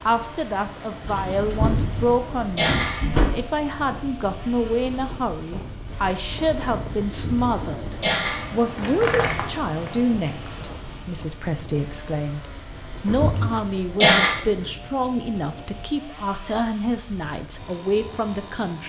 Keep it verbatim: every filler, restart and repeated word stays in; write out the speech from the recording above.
After that, a vial once broke on me. If I hadn't gotten away in a hurry, I should have been smothered. What will this child do next? Missus Presty exclaimed. No army would have been strong enough to keep Arthur and his knights away from the country.